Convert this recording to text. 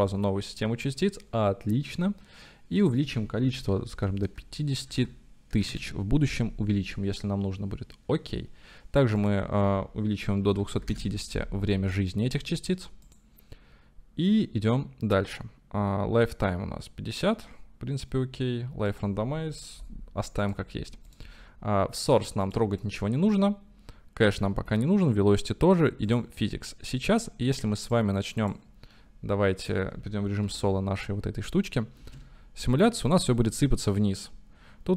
сразу новую систему частиц. Отлично. И увеличим количество, скажем, до 50 тысяч. В будущем увеличим, если нам нужно будет. Окей. Также мы увеличиваем до 250 время жизни этих частиц. И идем дальше. Lifetime у нас 50. В принципе, окей. Life Randomize оставим как есть. В Source нам трогать ничего не нужно. Кэш нам пока не нужен. Velocity тоже. Идем в Physics. Сейчас, если мы с вами начнем... Давайте перейдем в режим соло нашей вот этой штучки. Симуляция, у нас все будет сыпаться вниз. Тут